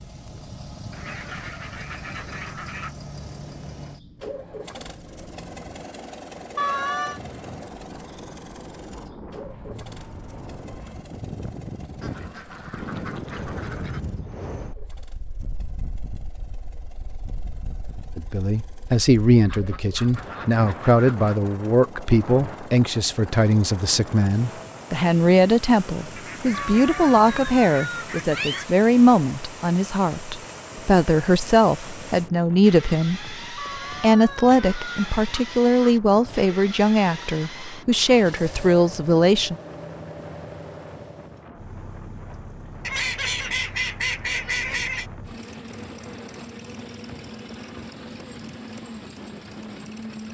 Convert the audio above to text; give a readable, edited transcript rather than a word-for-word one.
Billy, as he re-entered the kitchen, now crowded by the work people, anxious for tidings of the sick man. The Henrietta Temple, whose beautiful lock of hair was at this very moment on his heart. Feather herself had no need of him. An athletic and particularly well-favored young actor who shared her thrills of elation.